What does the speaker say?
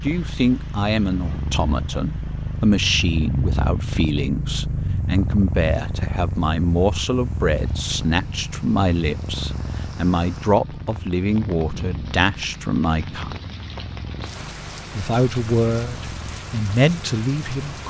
Do you think I am an automaton, a machine without feelings, and can bear to have my morsel of bread snatched from my lips and my drop of living water dashed from my cup? Without a word, I meant to leave him